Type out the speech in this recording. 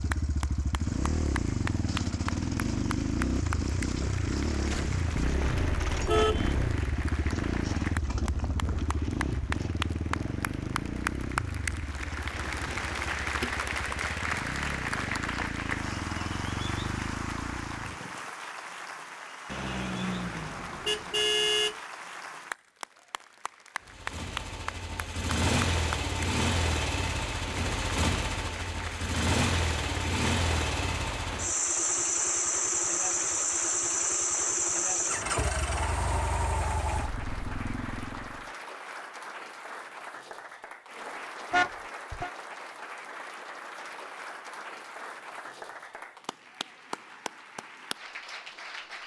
(no speech)